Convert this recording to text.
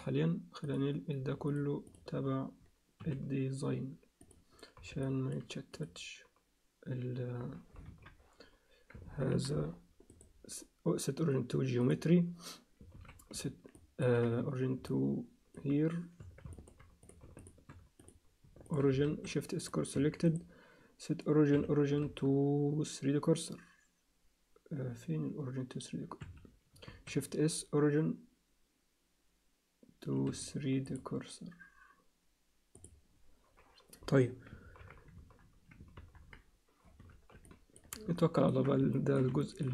حاليا خلينا ننقل ده كله تبع الديزاين عشان ما يتشتتش. هذا set origin to geometry, set origin to here, origin shift score selected, set origin to 3D cursor. فين origin to 3D shift S origin to 3D cursor. طيب نتوكل على الله بقى. ده الجزء